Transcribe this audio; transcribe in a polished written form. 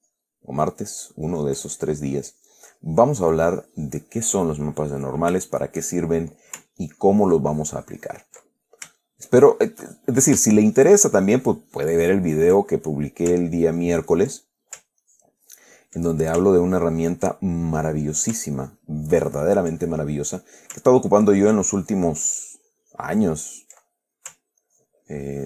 o martes, uno de esos 3 días, vamos a hablar de qué son los mapas anormales, para qué sirven y cómo los vamos a aplicar. Espero, es decir, si le interesa también, pues puede ver el video que publiqué el día miércoles, en donde hablo de una herramienta maravillosísima, verdaderamente maravillosa, que he estado ocupando yo en los últimos años.